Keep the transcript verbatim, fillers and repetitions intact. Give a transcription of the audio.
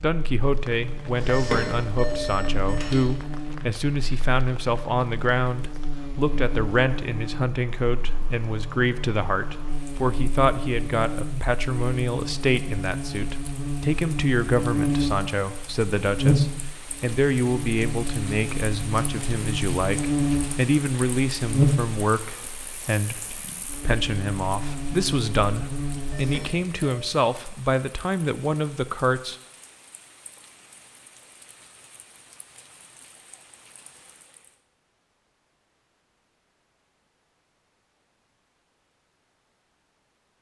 Don Quixote went over and unhooked Sancho, who, as soon as he found himself on the ground, looked at the rent in his hunting coat and was grieved to the heart, for he thought he had got a patrimonial estate in that suit. "Take him to your government, Sancho," said the Duchess, "and there you will be able to make as much of him as you like, and even release him from work and pension him off." This was done, and he came to himself by the time that one of the carts